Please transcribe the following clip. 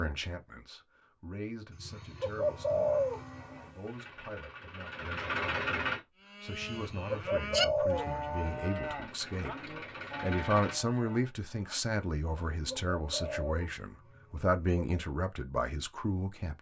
enchantments raised such a terrible storm. The boast pilot could not venture out, so she was not afraid of the prisoners being able to escape, and he found it some relief to think sadly over his terrible situation without being interrupted by his cruel captain.